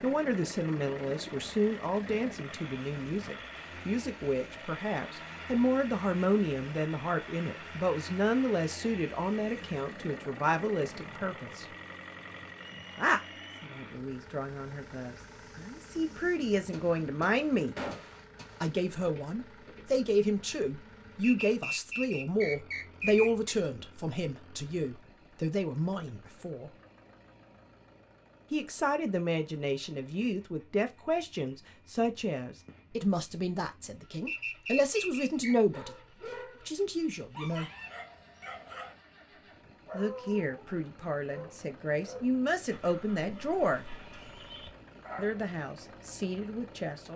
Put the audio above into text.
No wonder the sentimentalists were soon all dancing to the new music which, perhaps, had more of the harmonium than the harp in it, but was none the less suited on that account to its revivalistic purpose. "Ah!" said Aunt Louise, drawing on her gloves. "I see Prudy isn't going to mind me." "I gave her 1. They gave him 2. You gave us 3 or more. They all returned from him to you, though they were mine before." He excited the imagination of youth with deft questions such as, "It must have been that," said the king, "unless it was written to nobody, which isn't usual, you know." "Look here, Prudy Parlin," said Grace, "you mustn't open that drawer." Mother of the house, seated with Chastel